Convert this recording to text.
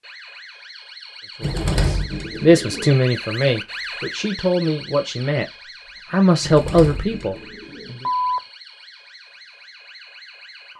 This was too many for me, but she told me what she meant. I must help other people.